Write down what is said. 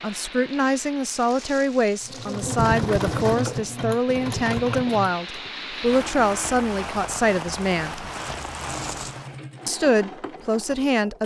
On scrutinizing the solitary waste on the side where the forest is thoroughly entangled and wild, Boulatruelle suddenly caught sight of his man. Stood, close at hand,